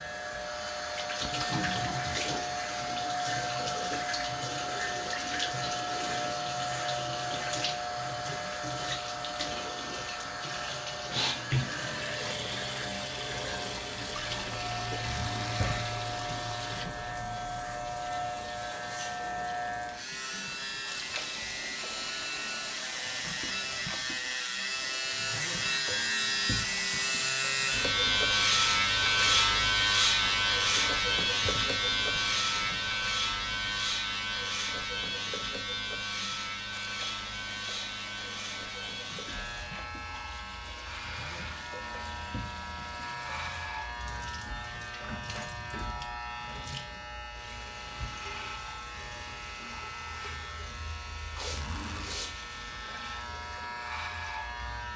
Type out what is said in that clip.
(no speech)